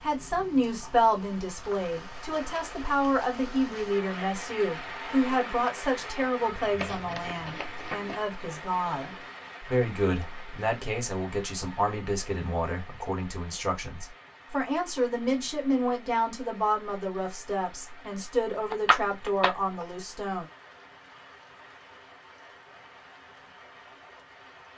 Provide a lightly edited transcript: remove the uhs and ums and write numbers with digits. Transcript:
had some new spell been displayed to attest the power of the Hebrew leader Mesu, who had brought such terrible plagues on the land, and of his God. Very good. In that case, I will get you some army biscuit and water, according to instructions. For answer, the midshipman went down to the bottom of the rough steps and stood over the trapdoor on the loose stone.